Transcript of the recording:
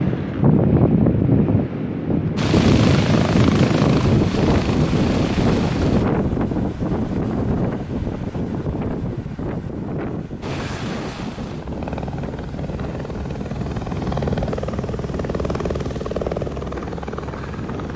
(no speech)